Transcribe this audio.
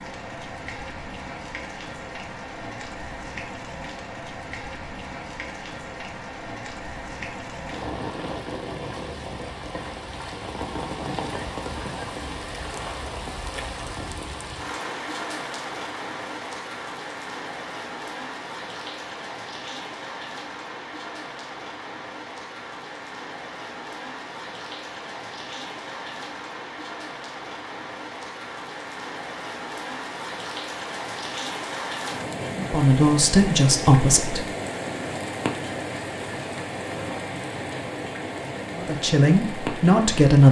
On the doorstep just opposite. Chilling, not to get another